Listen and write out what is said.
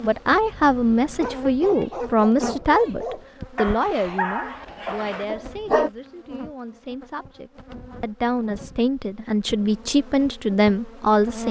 But I have a message for you from Mr. Talbot, the lawyer, you know, who I dare say has written to you on the same subject. Set down as tainted and should be cheapened to them all the same.